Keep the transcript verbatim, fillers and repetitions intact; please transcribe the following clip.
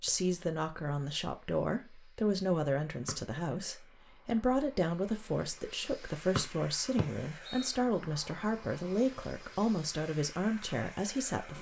seized the knocker on the shop door there was no other entrance to the house and brought it down with a force that shook the first-floor sitting-room and startled Mister Harper, the lay clerk, almost out of his arm-chair as he sat before the fire.